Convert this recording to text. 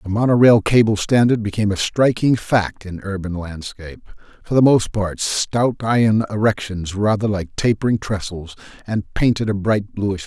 The monorail cable standard became a striking fact in urban landscape. For the most part, stout iron erections rather like tapering trestles and painted a bright bluish